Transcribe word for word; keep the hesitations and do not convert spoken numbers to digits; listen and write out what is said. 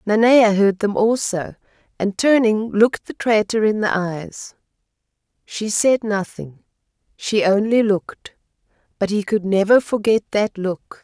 Nanea heard them also, and turning, looked the traitor in the eyes. She said nothing. She only looked, but he could never forget that look.